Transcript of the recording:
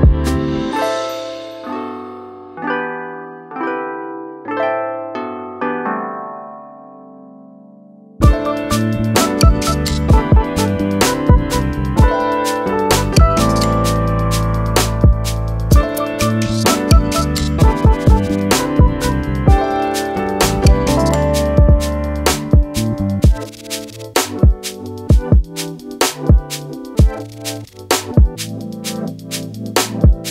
(no speech)